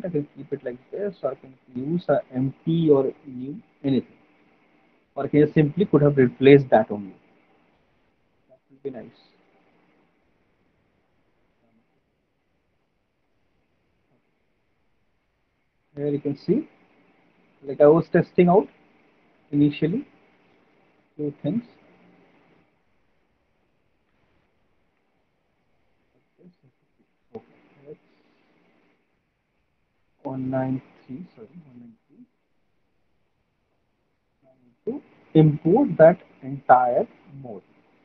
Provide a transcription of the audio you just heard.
I can keep it like this, or I can use empty or new, anything, or I can simply could have replaced that only. That would be nice. Here you can see, like I was testing out initially two things. Okay, let's 193, sorry, 192. Import that entire mode.